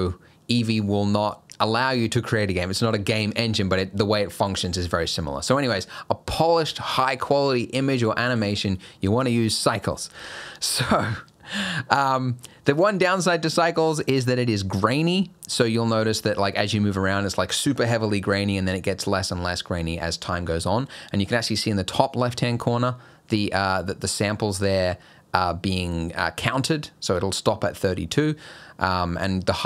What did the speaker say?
Eevee will not allow you to create a game. It's not a game engine, but the way it functions is very similar. So anyways, a polished, high quality image or animation, you want to use Cycles. So the one downside to Cycles is that it is grainy. So you'll notice that like as you move around, it's like super heavily grainy, and then it gets less and less grainy as time goes on. And you can actually see in the top left-hand corner, the samples there being counted. So it'll stop at 32. And the